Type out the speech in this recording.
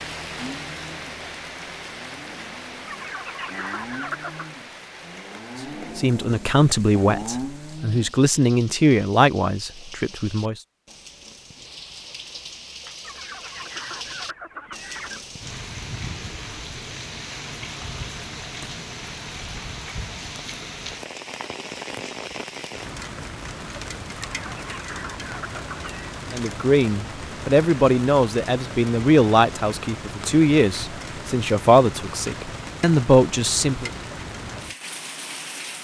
seemed unaccountably wet, and whose glistening interior likewise dripped with moisture. And of green, but everybody knows that Ev's been the real lighthouse keeper for 2 years, since your father took sick. And the boat just simply